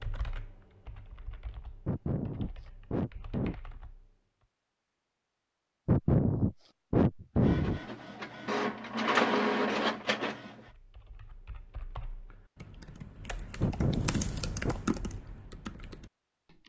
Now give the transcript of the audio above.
(no speech)